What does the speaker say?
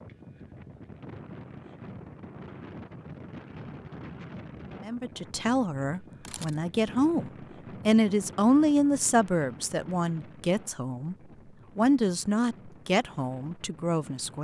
Remember to tell her when I get home. And it is only in the suburbs that one gets home. One does not get home to Grosvenor Square.